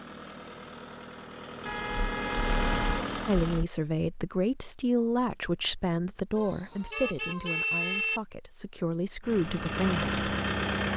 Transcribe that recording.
Eileen surveyed the great steel latch which spanned the door and fitted into an iron socket securely screwed to the frame.